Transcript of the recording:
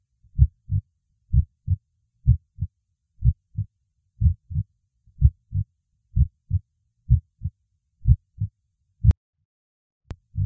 (no speech)